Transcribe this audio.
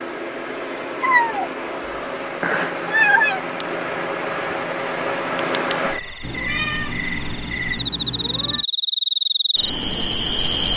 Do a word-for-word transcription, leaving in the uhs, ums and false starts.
(no speech)